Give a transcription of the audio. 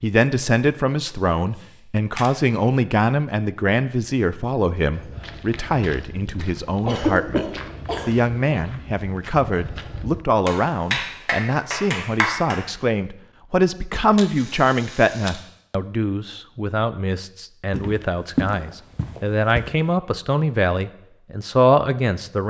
He then descended from his throne, and causing only Ghanem and the Grand Vizier follow him, retired into his own apartment. The young man, having recovered, looked all around, and not seeing what he sought, exclaimed, "What has become of you, charming Fetnah?" "Without dews, without mists, and without skies. And then I came up a stony valley, and saw against the